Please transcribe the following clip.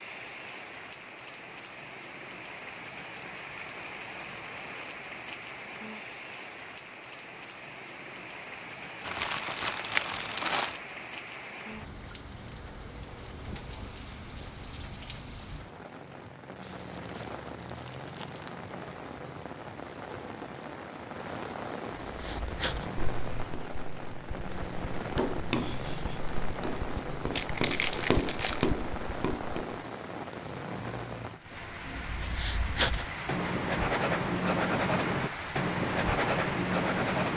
(no speech)